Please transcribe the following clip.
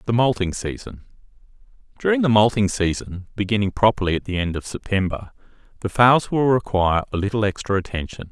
The molting season. During the molting season, beginning properly at the end of September, the fowls will require a little extra attention.